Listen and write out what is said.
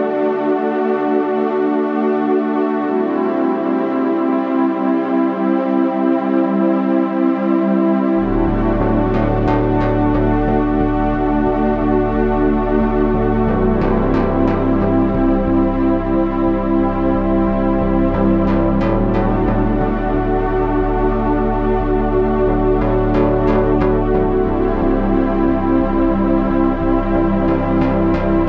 (no speech)